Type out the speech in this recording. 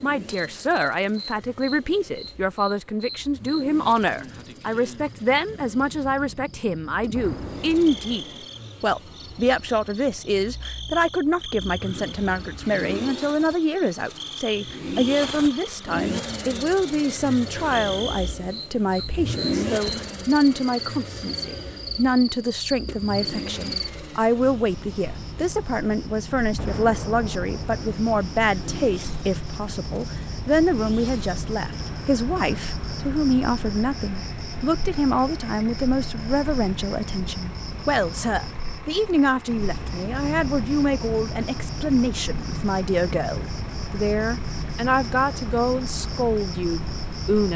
My dear sir, I emphatically repeat it. Your father's convictions do him honor. I respect them as much as I respect him. I do, indeed. Well, the upshot of this is that I could not give my consent to Margaret's marrying until another year is out. Say, a year from this time. It will be some trial, I said, to my patience, though none to my constancy, none to the strength of my affection. I will wait the year. This apartment was furnished with less luxury, but with more bad taste, if possible, than the room we had just left. His wife, to whom he offered nothing, looked at him all the time with the most reverential attention. Well, sir, the evening after you left me, I had what you may call an explanation with my dear girl. There, and I've got to go and scold you, Una.